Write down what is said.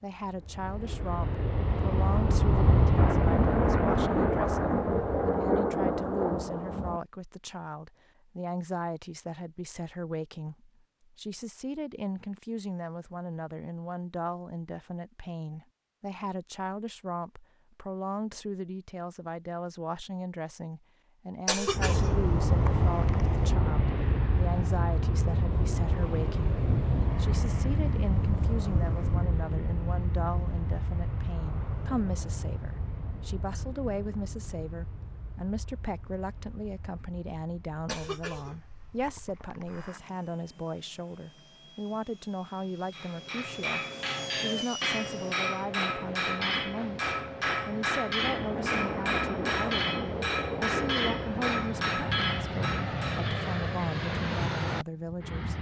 They had a childish romp, prolonged through the evenings. Margaret was washing and dressing, and Annie tried to lose, in her frolic with the child, the anxieties that had beset her waking. She succeeded in confusing them with one another in one dull, indefinite pain. They had a childish romp, prolonged through the details of Idella's washing and dressing, and Annie tried to lose, in her frolic with the child, the anxieties that had beset her waking. She succeeded in confusing them with one another in one dull, indefinite pain. "Come, Mrs. Savor." She bustled away with Mrs. Savor, and Mr. Peck reluctantly accompanied Annie down over the lawn. "Yes," said Putney, with his hand on his boy's shoulder. "We wanted to know how you liked the Mercutio." He was not sensible of arriving upon a dramatic moment, and he said, without noticing the attitude of either lady, "I'll see you walking home with Mr. Putney, Miss Gilman," at the former bond between one and the other villagers.